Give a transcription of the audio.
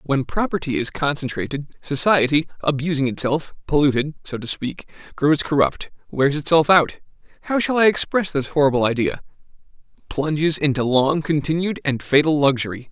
When property is concentrated, society, abusing itself, polluted, so to speak, grows corrupt, wears itself out. How shall I express this horrible idea? Plunges into long, continued, and fatal luxury.